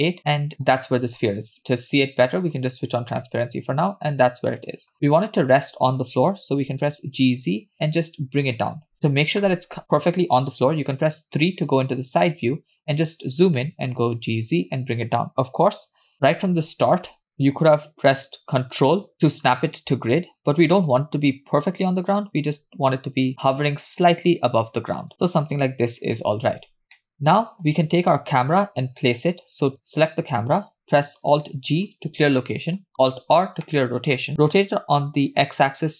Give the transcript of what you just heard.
8, and that's where the sphere is. To see it better, we can just switch on transparency for now, and that's where it is. We want it to rest on the floor, so we can press GZ and just bring it down. To make sure that it's perfectly on the floor, you can press 3 to go into the side view and just zoom in and go GZ and bring it down. Of course, right from the start, you could have pressed Ctrl to snap it to grid, but we don't want it to be perfectly on the ground. We just want it to be hovering slightly above the ground. So something like this is all right. Now we can take our camera and place it. So select the camera, press Alt G to clear location, Alt R to clear rotation. Rotate it on the X-axis